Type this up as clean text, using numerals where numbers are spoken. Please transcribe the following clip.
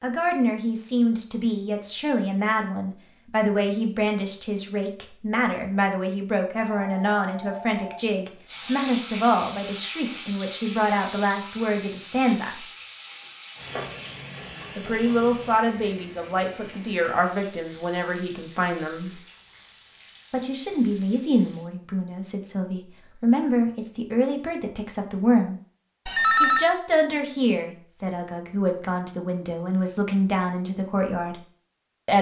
A gardener he seemed to be, yet surely a mad one, by the way he brandished his rake, madder by the way he broke ever and anon into a frantic jig, maddest of all by the shriek in which he brought out the last words of the stanza. The pretty little spotted babies of Lightfoot the deer are victims whenever he can find them. But you shouldn't be lazy in the morning, Bruno, said Sylvie. Remember, it's the early bird that picks up the worm. He's just under here, said Uggug, who had gone to the window and was looking down into the courtyard.